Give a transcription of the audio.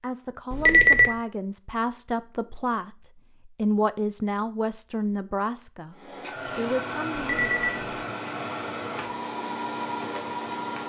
As the columns of wagons passed up the Platte in what is now western Nebraska, it was Sunday.